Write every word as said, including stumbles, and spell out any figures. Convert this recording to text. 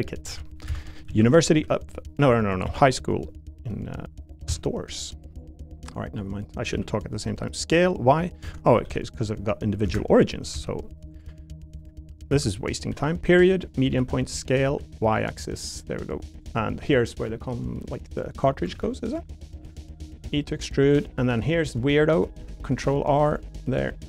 Tickets. University of... No, no, no, no. High school in uh, stores. All right, never mind. I shouldn't talk at the same time. Scale, why? Oh, okay, it's because I've got individual origins. So this is wasting time. Period, median point, scale, y-axis. There we go. And here's where the com like the cartridge goes, is it? E to extrude. And then here's weirdo. Control R there.